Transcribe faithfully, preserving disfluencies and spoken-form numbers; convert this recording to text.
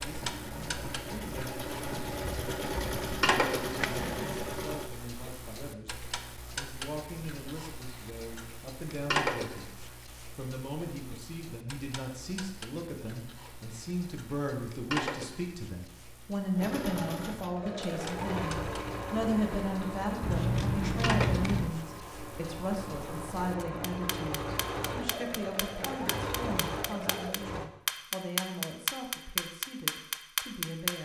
Walking in Elizabeth's way up and down the buildings. From the moment he perceived them, he did not cease to look at them and seemed to burn with the wish to speak to them. One had never been known to follow the chase of wind. Another had been unemphaticable in control of their movements, its restless and sidling attitudes, which Geoffrey overcame its form of positive, while the animal itself appeared seated to be a bear.